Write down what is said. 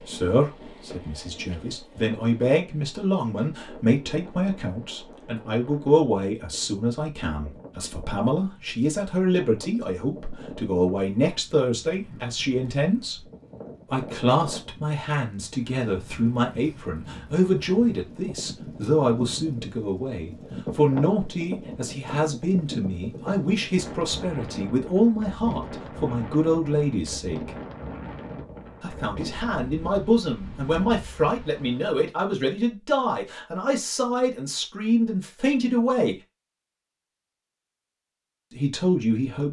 "Sir," said Mrs. Jervis, "then I beg Mr. Longman may take my accounts, and I will go away as soon as I can. As for Pamela, she is at her liberty, I hope, to go away next Thursday, as she intends." I clasped my hands together through my apron, overjoyed at this, though I was soon to go away. For naughty as he has been to me, I wish his prosperity with all my heart, for my good old lady's sake. I found his hand in my bosom, and when my fright let me know it, I was ready to die, and I sighed and screamed and fainted away. He told you he hoped